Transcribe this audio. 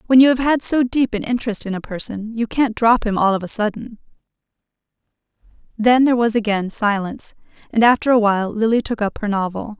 When you have had so deep an interest in a person, you can't drop him all of a sudden. Then there was again silence, and after a while Lily took up her novel.